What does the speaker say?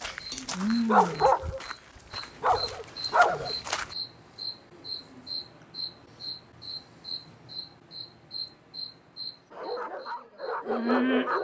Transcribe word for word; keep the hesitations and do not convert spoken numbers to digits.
Mm. Mm.